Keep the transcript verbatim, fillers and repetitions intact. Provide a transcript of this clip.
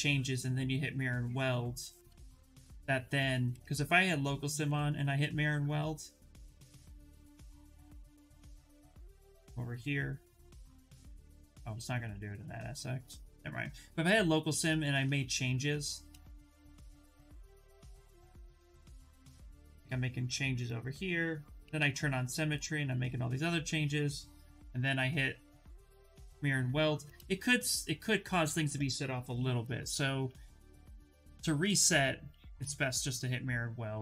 changes and then you hit mirror and weld, that then, because if I had local sim on and I hit mirror and weld over here, oh, it's not going to do it in that aspect. Never mind. But if I had local sim and I made changes, like I'm making changes over here, then I turn on symmetry and I'm making all these other changes, and then I hit mirror and weld, it could it could cause things to be set off a little bit. So to reset, it's best just to hit mirror and weld.